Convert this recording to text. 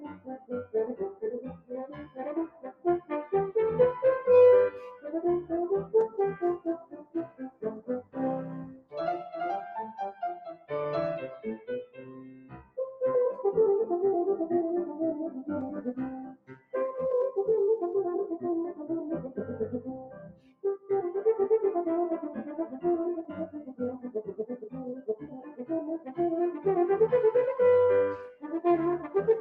(no speech)